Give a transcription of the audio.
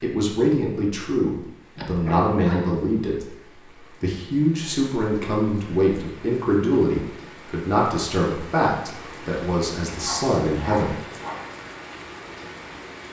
It was radiantly true, though not a man believed it. The huge superincumbent weight of incredulity could not disturb a fact that was as the sun in heaven.